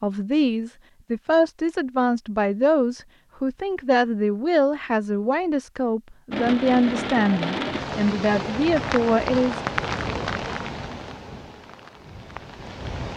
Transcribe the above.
Of these, the first is advanced by those who think that the will has a wider scope than the understanding, and that therefore it is